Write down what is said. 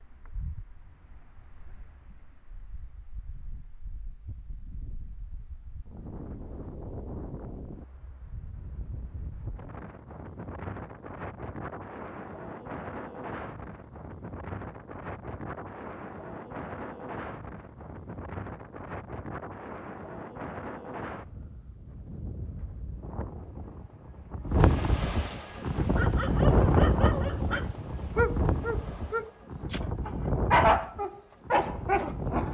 (no speech)